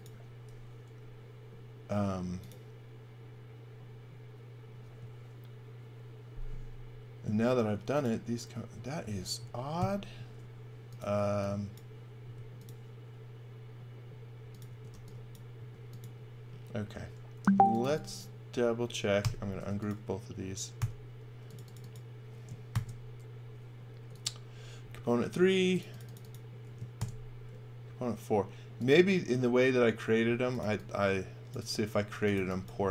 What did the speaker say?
And now that I've done it, these that is odd. Okay, let's double check. I'm going to ungroup both of these. Component 3, component 4. Maybe in the way that I created them, let's see if I created them poorly.